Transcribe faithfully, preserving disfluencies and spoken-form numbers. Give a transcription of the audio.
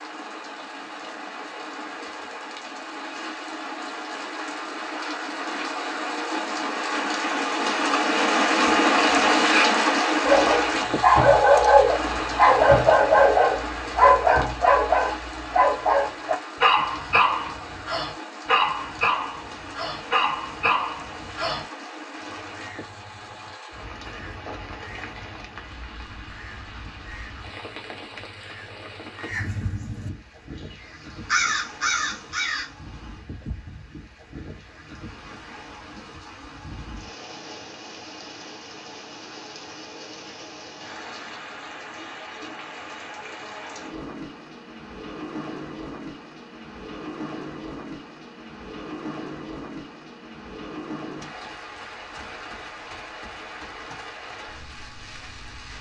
(no speech)